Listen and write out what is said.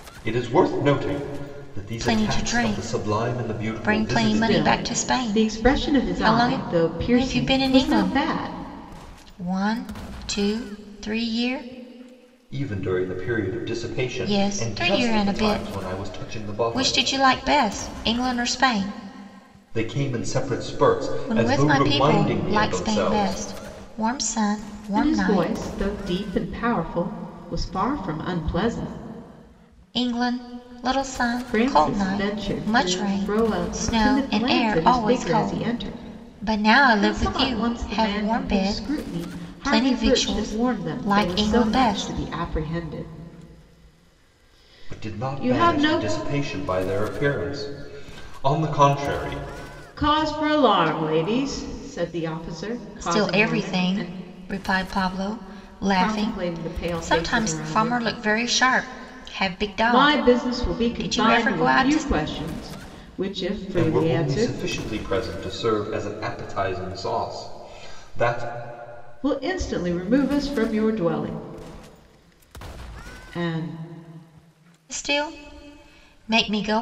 It is worth noting that these attacks of the sublime and the beautiful bring plenty money back to Spain. The expression of his eye, though piercing, have you been in England? Not bad. 1, 2, 3 years? Even during the period of dissipation. Yes, and 3 years and a bit. When I was touching the bottom. Which did you like best, England or Spain? They came in separate spurts, when as though reminding me of themselves. Spain best. Warm sun, warm night. His voice, though deep and powerful, was far from unpleasant. England, little sun, cold night, much rain, snow, and air always cold. But now I live with you, have a warm bed, plenty of victuals, like England best. To be apprehended. But did not banish the dissipation by their appearance. On the contrary. Cause for alarm, ladies, said the officer. Still everything, replied Pablo, laughing. Sometimes the farmer looked very sharp. Have big dogs. My business will be confined to a few questions, which, if freely answered, sufficiently present to serve as an appetizing sauce, that will instantly remove us from your dwelling. And still make me go